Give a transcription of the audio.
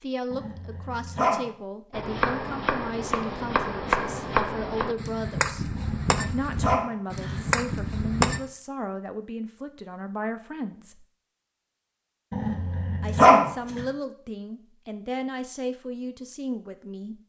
Thea looked across the table at the uncompromising countenances of her older brothers. Not told my mother to save her from the needless sorrow that would be inflicted on her by her friends. I said some little thing, and then I say for you to sing with me.